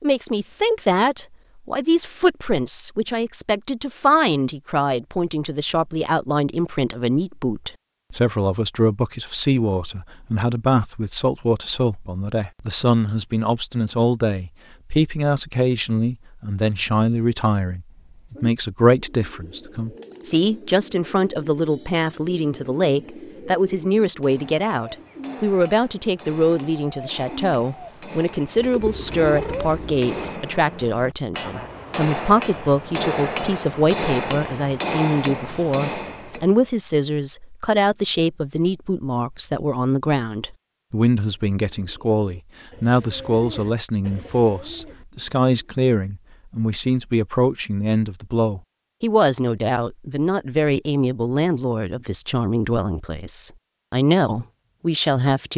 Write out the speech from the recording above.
makes me think that. Why, these footprints, which I expected to find," he cried, pointing to the sharply outlined imprint of a neat boot. Several of us drew a bucket of seawater and had a bath with saltwater soap on the deck. The sun has been obstinate all day, peeping out occasionally and then shyly retiring. It makes a great difference to come. See, just in front of the little path leading to the lake, that was his nearest way to get out. We were about to take the road leading to the chateau when a considerable stir at the park gate attracted our attention. From his pocketbook he took a piece of white paper, as I had seen him do before, and with his scissors cut out the shape of the neat boot marks that were on the ground. The wind has been getting squally. Now the squalls are lessening in force, the sky is clearing, and we seem to be approaching the end of the blow. He was, no doubt, the not very amiable landlord of this charming dwelling-place. I know we shall have to